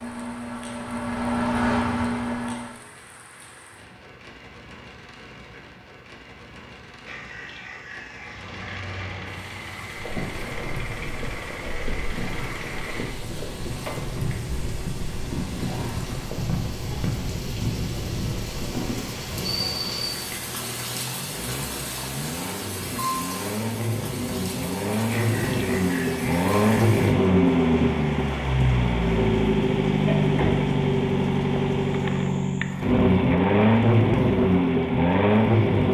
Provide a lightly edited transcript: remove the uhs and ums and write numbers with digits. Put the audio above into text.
(no speech)